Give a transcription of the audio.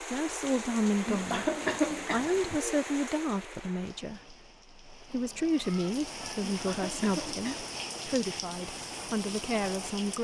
Now saw Barman gone, I owned of a certain regard for the Major. He was true to me, till he thought I snubbed him, codified under the care of some